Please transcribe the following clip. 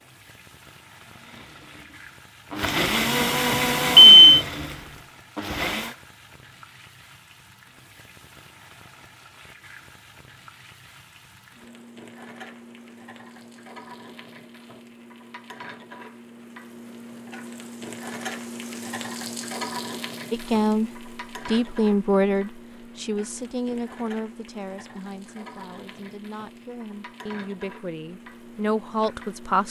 Gown, deeply embroidered. She was sitting in a corner of the terrace behind some flowers and did not hear him. In ubiquity, no halt was possible.